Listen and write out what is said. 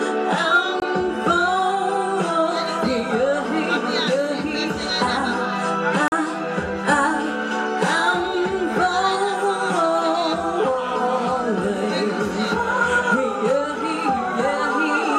(no speech)